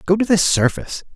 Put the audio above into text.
Go to this surface.